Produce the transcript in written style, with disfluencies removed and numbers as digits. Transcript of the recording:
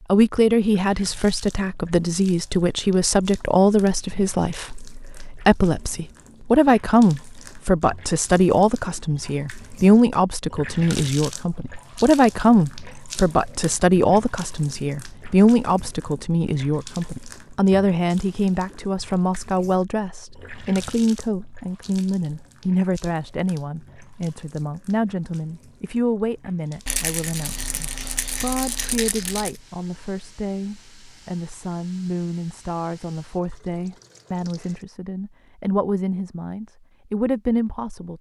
A week later he had his first attack of the disease to which he was subject all the rest of his life. Epilepsy. What have I come for but to study all the customs here? The only obstacle to me is your company. What have I come for but to study all the customs here? The only obstacle to me is your company. On the other hand, he came back to us from Moscow well-dressed, in a clean coat and clean linen. He never thrashed anyone, answered the monk. Now, gentlemen, if you will wait a minute, I will announce you. God created light on the first day, and the sun, moon, and stars on the fourth day. Man was interested in, and what was in his mind. It would have been impossible